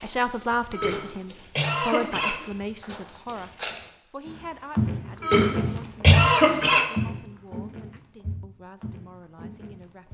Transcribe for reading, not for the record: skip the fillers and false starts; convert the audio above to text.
A shout of laughter greeted him, followed by exclamations of horror, for he had artfully added that he had not been they often wore when acting, or rather demoralizing in a rapid